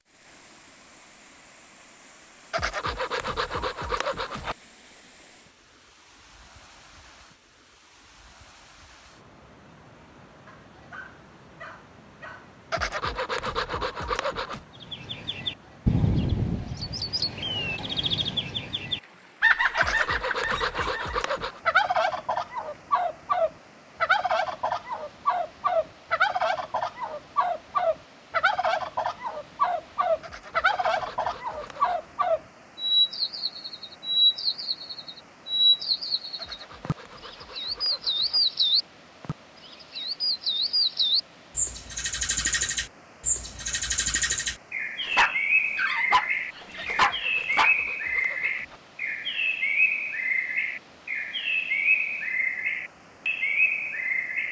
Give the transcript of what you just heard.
(no speech)